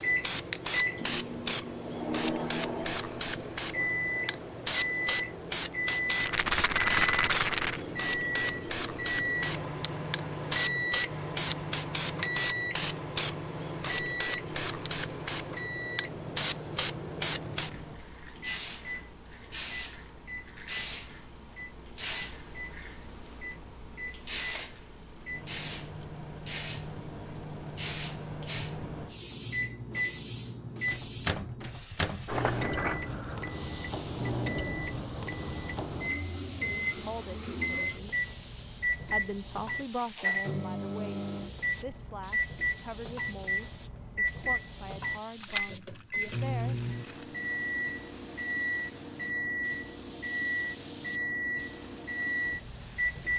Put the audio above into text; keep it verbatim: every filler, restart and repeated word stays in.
Hold it, Timothy. Had been softly brought to him by the waves. This flask, covered with mold, was corked by a tarred bung. The affair